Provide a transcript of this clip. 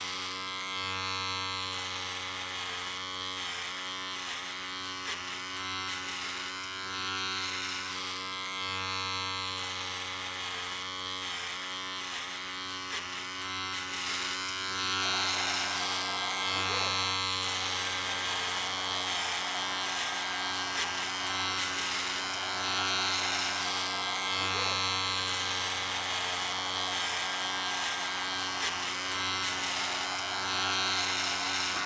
(no speech)